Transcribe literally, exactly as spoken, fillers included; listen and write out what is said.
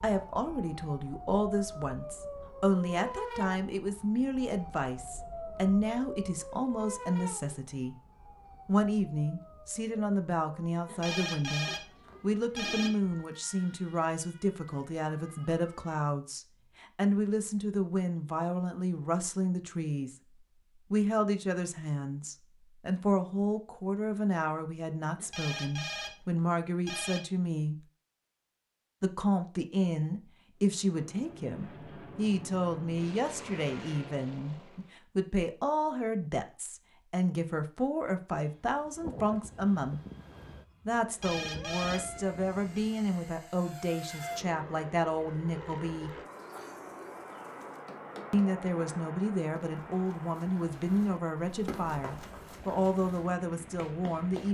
I have already told you all this once, only at that time it was merely advice, and now it is almost a necessity. One evening, seated on the balcony outside the window, we looked at the moon, which seemed to rise with difficulty out of its bed of clouds, and we listened to the wind violently rustling the trees. We held each other's hands, and for a whole quarter of an hour we had not spoken, when Marguerite said to me, "The Comte d'Inn, if she would take him, he told me yesterday even, would pay all her debts and give her four or five thousand francs a month. That's the worst of ever being in with an audacious chap like that old Nickleby." Seeing that there was nobody there but an old woman who was bending over a wretched fire, for although the weather was still warm, the